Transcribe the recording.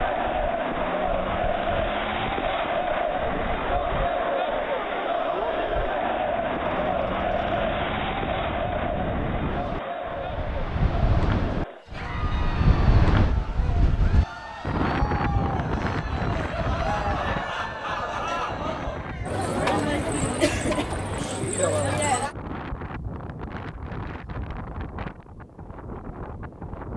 (no speech)